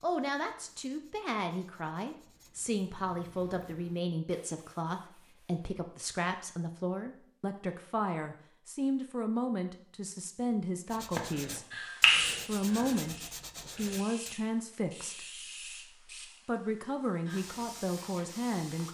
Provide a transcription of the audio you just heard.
"Oh, now that's too bad," he cried, seeing Polly fold up the remaining bits of cloth and pick up the scraps on the floor. Electric fire seemed for a moment to suspend his faculties. For a moment, he was transfixed. But recovering, he caught Belcour's hand and